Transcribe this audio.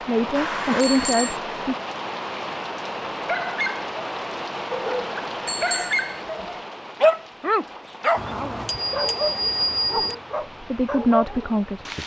Later, when Odin said, that they could not be conquered.